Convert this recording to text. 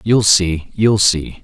You'll see.